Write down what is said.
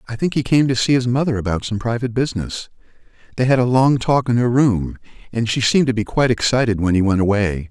I think he came to see his mother about some private business. They had a long talk in her room, and she seemed to be quite excited when he went away.